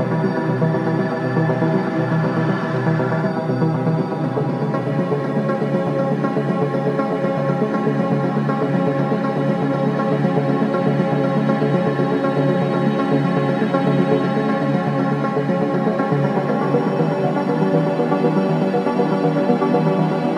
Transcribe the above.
(no speech)